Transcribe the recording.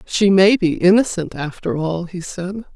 She may be innocent after all, he said.